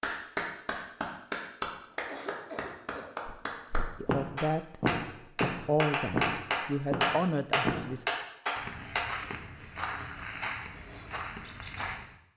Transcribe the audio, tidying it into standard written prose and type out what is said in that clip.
of that, all that. You have honored us with